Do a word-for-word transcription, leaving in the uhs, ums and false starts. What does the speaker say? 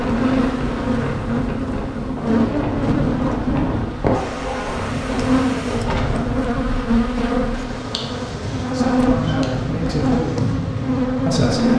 That's us.